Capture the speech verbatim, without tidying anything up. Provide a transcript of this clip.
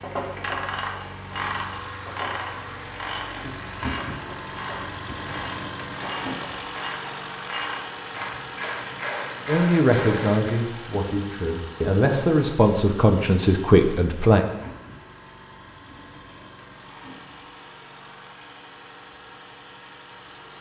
Only recognises what is true, unless the response of conscience is quick and plain.